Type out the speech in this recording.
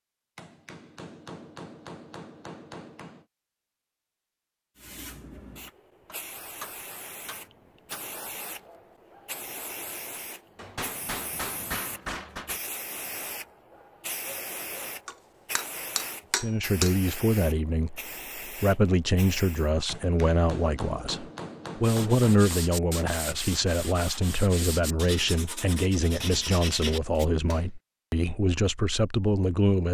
Finished her duties for that evening, rapidly changed her dress, and went out likewise. "Well, what a nerve the young woman has," he said at last in tones of admiration, and gazing at Miss Johnson with all his might. He was just perceptible in the gloom